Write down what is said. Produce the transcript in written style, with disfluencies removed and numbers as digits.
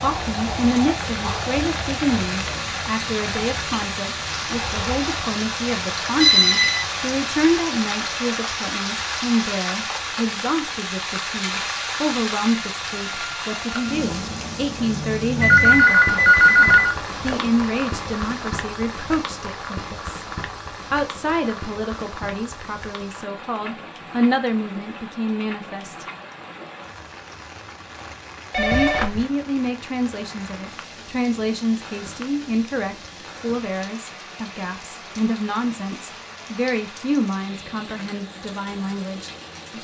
Often, in the midst of his greatest agonies, after a day of conflict with the whole diplomacy of the continent, he returned at night to his apartment, and there, exhausted with fatigue, overwhelmed with sleep, what did he do? 1830 had bankrupted the country. The enraged democracy reproached it with this. Outside of political parties properly so called, another movement became manifest. Men immediately make translations of it, translations hasty, incorrect, full of errors, of gaps, and of nonsense. Very few minds comprehend the divine language.